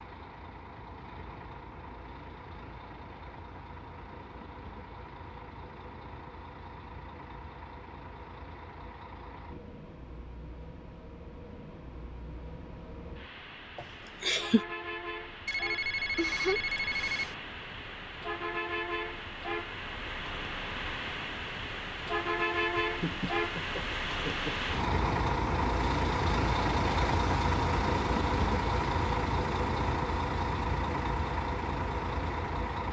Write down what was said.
(no speech)